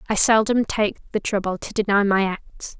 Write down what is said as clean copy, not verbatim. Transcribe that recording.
I seldom take the trouble to deny my acts.